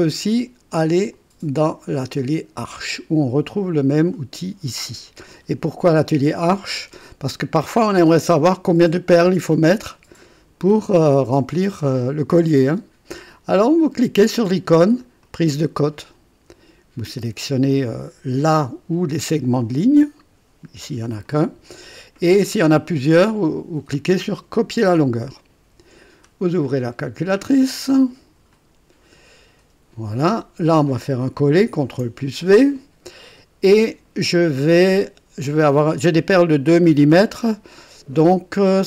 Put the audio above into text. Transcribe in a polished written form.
Aussi, aller dans l'atelier Arche, où on retrouve le même outil ici. Et pourquoi l'atelier Arche? Parce que parfois on aimerait savoir combien de perles il faut mettre pour remplir le collier. Hein. Alors vous cliquez sur l'icône prise de cote. Vous sélectionnez là où les segments de ligne. Ici il n'y en a qu'un. Et s'il y en a plusieurs, vous cliquez sur copier la longueur. Vous ouvrez la calculatrice. Voilà, là on va faire un coller, CTRL+V, et j'ai des perles de 2 mm, donc